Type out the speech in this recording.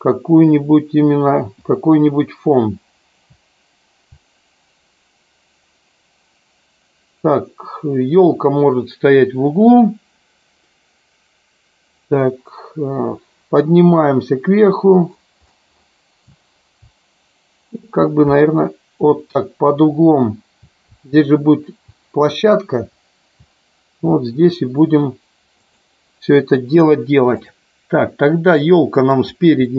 какой-нибудь фон. Так, елка может стоять в углу. Так, поднимаемся кверху. Как бы, наверное, вот так под углом. Здесь же будет площадка. Вот здесь и будем все это дело делать. Так, тогда елка нам спереди